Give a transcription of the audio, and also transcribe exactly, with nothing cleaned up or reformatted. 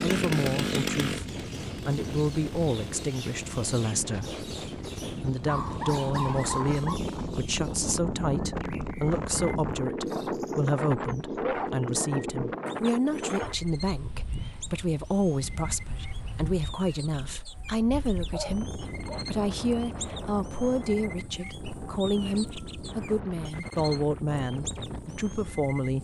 Nevermore, in truth, and it will be all extinguished for Celesta. And the damp door in the mausoleum, which shuts so tight and looks so obdurate, will have opened and received him. We are not rich in the bank, but we have always prospered, and we have quite enough. I never look at him, but I hear our poor dear Richard calling him a good man. Stalwart man, the trooper formerly,